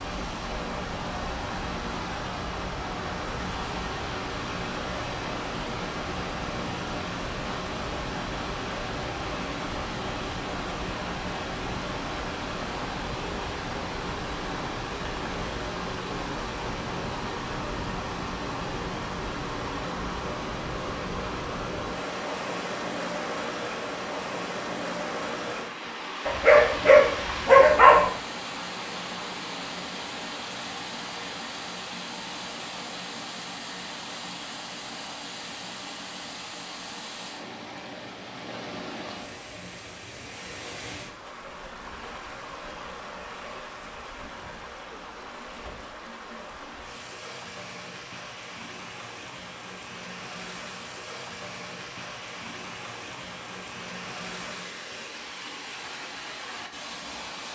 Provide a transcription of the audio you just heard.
(no speech)